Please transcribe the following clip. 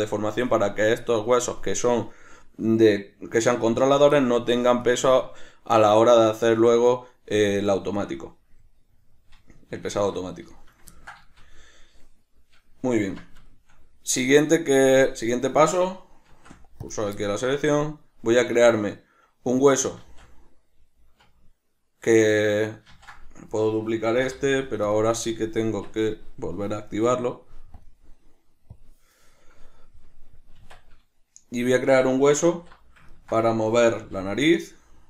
deformación para que estos huesos que sean controladores no tengan peso a la hora de hacer luego el automático, el pesado automático. Muy bien. Siguiente paso, pulso aquí a la selección, voy a crearme un hueso que puedo duplicar pero ahora sí que tengo que volver a activarlo. Y voy a crear un hueso para mover la nariz,